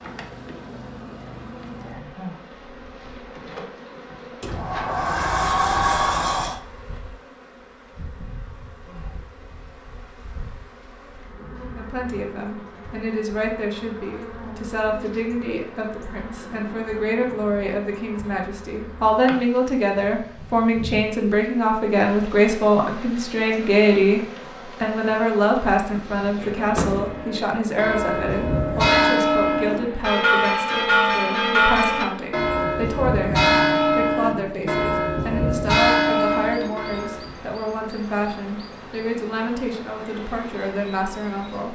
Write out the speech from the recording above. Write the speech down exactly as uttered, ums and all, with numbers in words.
And plenty of them, and it is right there should be, to set off the dignity of the prince, and for the greater glory of the king's majesty. All then mingle together, forming chains and breaking off again with graceful, unconstrained gaiety. And whenever Love passed in front of the castle, he shot his arrows up at it, while Interest poked gilded pelts against it, where, past counting, they tore their hair, they clawed their faces, and in the style of the hired mourners that were once in fashion, they raised a lamentation over the departure of their master and uncle.